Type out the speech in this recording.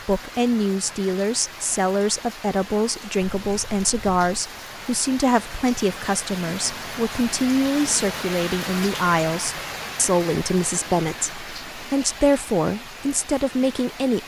book and news dealers, sellers of edibles, drinkables, and cigars, who seemed to have plenty of customers, were continually circulating in the aisles, solely to Mrs. Bennet, and therefore, instead of making any